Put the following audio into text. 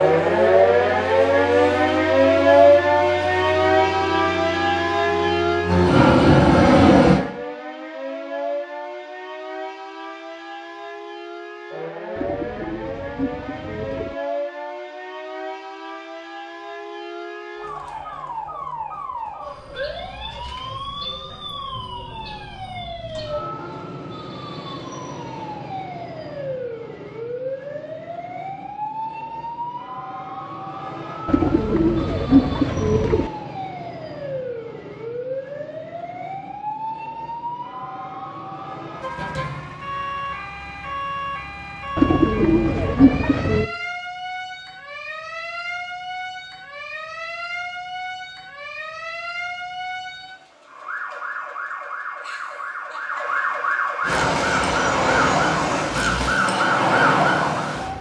(no speech)